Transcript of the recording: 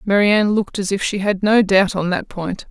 Marianne looked as if she had no doubt on that point.